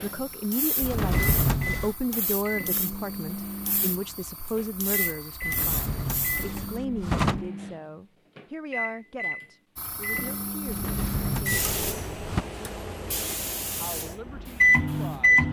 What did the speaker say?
The cook immediately alighted and opened the door of the compartment in which the supposed murderer was confined, exclaiming as he did so, "Here we are, get out." There was no fear for the Our liberty is prized.